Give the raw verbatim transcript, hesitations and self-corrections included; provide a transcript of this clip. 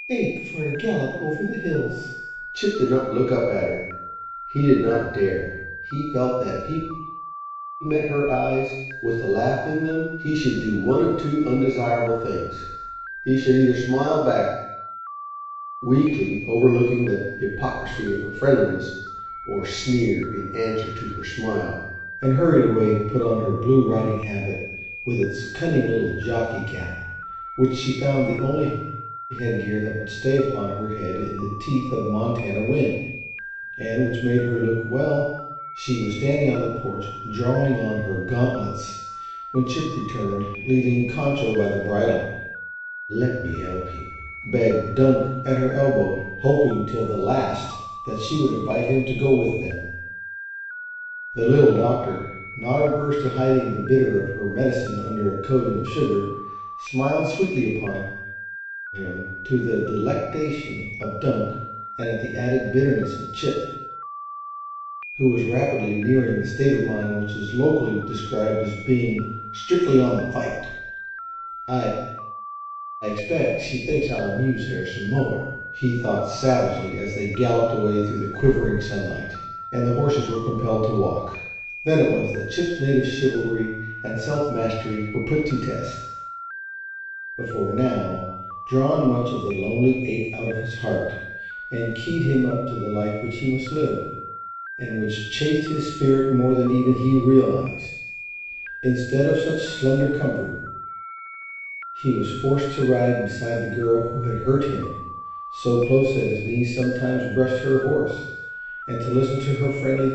Think for a gallop over the hills." Chip did not look up at her. He did not dare. He felt that if he met her eyes with a laugh in them, he should do one of two undesirable things. He should either smile back weakly, overlooking the hypocrisy of her friendliness, or sneer in answer to her smile, and hurried away to put on her blue riding habit with its cunning little jockey cap, which she found the only headgear that would stay upon her head in the teeth of a Montana wind, and which made her look well. She was standing on the porch, drawing on her gauntlets, when Chip returned, leading Concho by the bridle. "Let me help you," begged Dunk at her elbow, hoping till the last that she would invite him to go with them. The Little Doctor, not averse to hiding the bitter of her medicine under a coating of sugar, smiled sweetly upon him, to the delectation of Dunk and at the added bitterness of Chip, who was rapidly nearing the state of mind which is locally described as being strictly on the fight. I, I expect she thinks I'll amuse her some more," he thought savagely as they galloped away through the quivering sunlight, and the horses were compelled to walk. Then it was that Chip's native chivalry and self-mastery were put to test. Before now, drawn much of the lonely ache out of his heart, and keyed him up to the life which he must live, and which chafed his spirit more than even he realized. Instead of such slender comfort, he was forced to ride beside the girl who had hurt him, so close that his knees sometimes brushed her horse, and to listen to her friendly